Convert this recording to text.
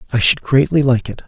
I should greatly like it.